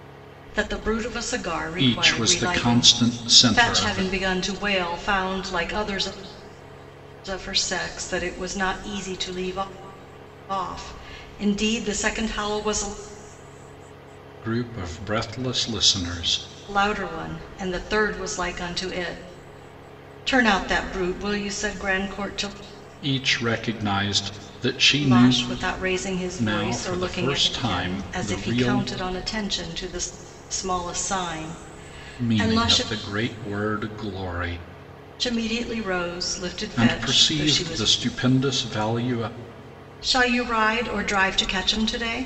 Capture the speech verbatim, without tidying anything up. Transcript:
that the brute of a cigar required Each was relighting. The constant center Fetch, having it. begun to wail, found, like others of her sex, that it was not easy to leave off. Indeed, the second howl was a group of breathless listeners, louder one, and the third was like unto it. "Turn out that brute, will you?" said Grandcourt to each recognized that she Lush, knew without raising his now voice or looking at him, as if he counted on attention to the smallest sign. Meaning and Lush of the great word glory. Immediately rose, lifted Fetch, and perceived the stupendous value of. "Shall you ride or drive to Quetcham today?"